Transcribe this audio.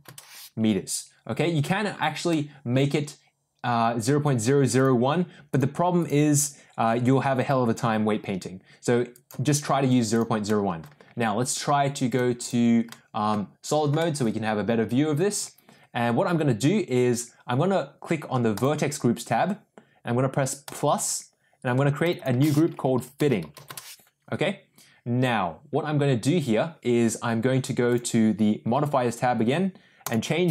meters. Okay, you can actually make it 0.001, but the problem is you'll have a hell of a time weight painting. So just try to use 0.01. Now let's try to go to solid mode so we can have a better view of this. And what I'm going to do is I'm going to click on the vertex groups tab, and I'm going to press plus, and I'm going to create a new group called fitting. Okay, now what I'm going to do here is I'm going to go to the modifiers tab again and change